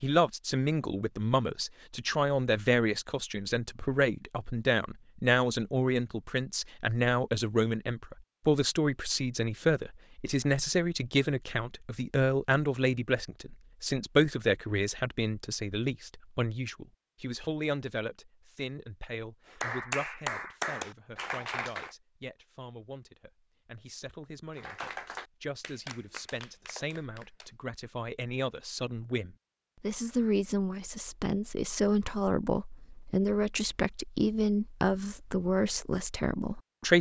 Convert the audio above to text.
He loved to mingle with the mummers, to try on their various costumes, and to parade up and down, now as an Oriental prince, and now as a Roman emperor. Before the story proceeds any further, it is necessary to give an account of the Earl and of Lady Blessington, since both of their careers had been, to say the least, unusual. She was wholly undeveloped, thin and pale, and with rough hair that fell over her frightened eyes, yet Farmer wanted her, and he settled his money on her, just as he would have spent the same amount to gratify any other sudden whim. This is the reason why suspense is so intolerable, and the retrospect even of the worst less terrible.